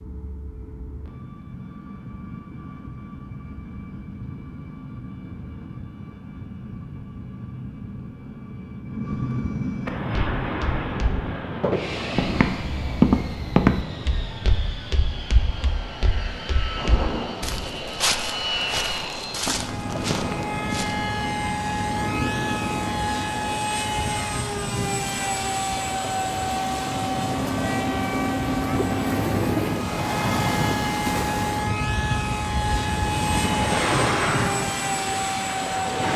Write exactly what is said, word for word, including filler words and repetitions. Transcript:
(no speech)